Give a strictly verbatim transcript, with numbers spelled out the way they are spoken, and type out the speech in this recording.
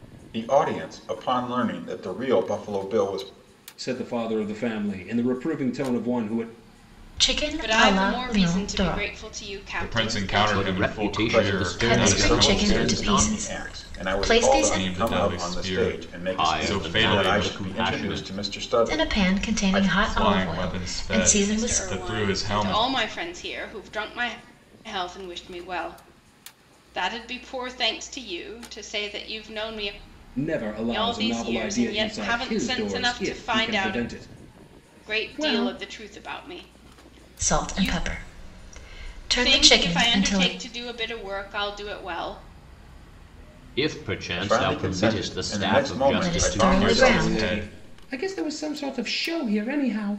The audience, upon learning that the real Buffalo Bill was, said the father of the family, in the reproving tone of one who had chicken. But I have more reason to be grateful to you, Captain. The prince encountered him in full career. Cut this grilled chicken into pieces. Place these in come up on the stage and make a so fatally I should be introduced to Mister Studley. In a pan containing hot olive oil and seasoned with salt. Through his helmet. To all my friends here who've drunk my health and wished me well. That'd be poor thanks to you to say that you've known me never all these years and yet haven't sense enough to find out a great deal of the truth about me. Salt and pepper. Turn the chicken until if I undertake to do a bit of work, I'll do it well. If perchance thou permittest the staff of justice to pierce his head. I guess there was some sort of show here anyhow.